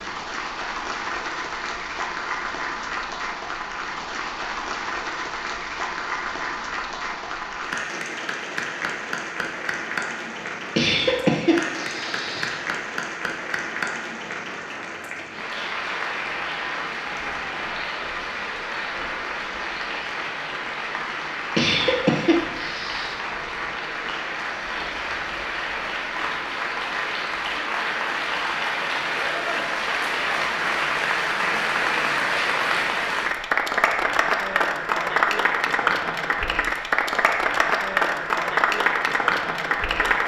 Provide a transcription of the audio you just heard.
(no speech)